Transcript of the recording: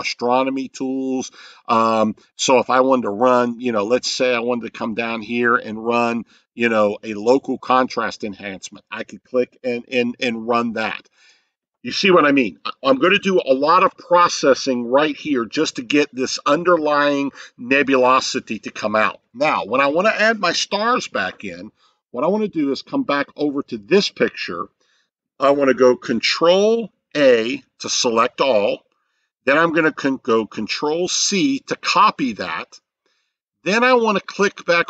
astronomy tools. So if I wanted to run, let's say I wanted to come down here and run, a local contrast enhancement, I could click and run that. You see what I mean? I'm going to do a lot of processing right here just to get this underlying nebulosity to come out. Now, when I want to add my stars back in, what I want to do is come back over to this picture. I want to go Control-A to select all. Then I'm going to go Control-C to copy that. Then I want to click back